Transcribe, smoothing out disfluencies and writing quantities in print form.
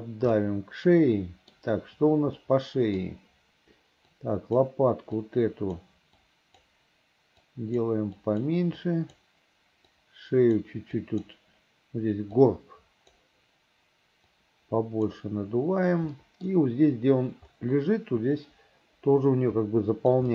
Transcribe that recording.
Давим к шее. Так, что у нас по шее? Так, лопатку вот эту делаем поменьше. Шею чуть-чуть тут, вот здесь горб побольше надуваем. И вот здесь, где он лежит, вот здесь тоже у нее как бы заполняем.